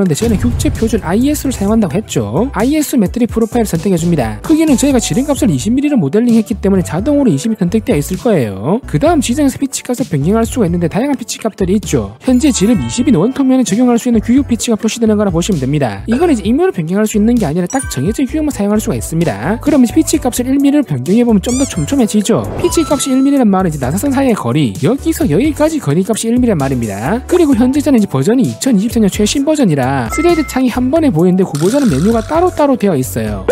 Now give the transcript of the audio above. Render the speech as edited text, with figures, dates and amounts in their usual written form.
그런데 저희는 국제 표준 IS를 사용한다고 했죠. IS 배터리 프로파일을 선택해줍니다. 크기는 저희가 지름값을 20mm로 모델링 했기 때문에 자동으로 20이 선택되어 있을 거예요. 그 다음 지정해서 피치값을 변경할 수가 있는데 다양한 피치값들이 있죠. 현재 지름 20인 원통면에 적용할 수 있는 규격 피치가 표시되는 거라 보시면 됩니다. 이건 이제 임의로 변경할 수 있는 게 아니라 딱 정해진 규격만 사용할 수가 있습니다. 그럼 이제 피치값을 1mm로 변경해보면 좀 더 촘촘해지죠. 피치값이 1mm란 말은 이제 나사선 사이의 거리, 여기서 여기까지 거리값이 1mm란 말입니다. 그리고 현재 저는 이제 버전이 2024년 최신 버전이라 스레드 창이 한 번에 보이는데 그 버전은 메뉴가 따로따로 되어 있어요.